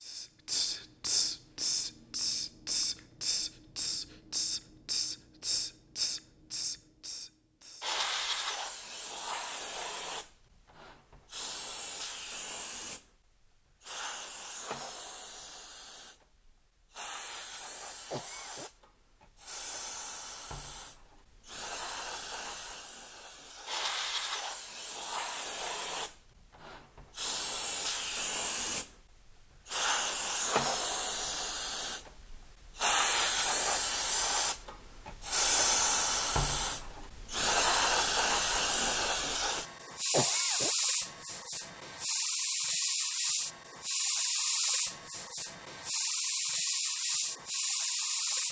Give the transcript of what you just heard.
(no speech)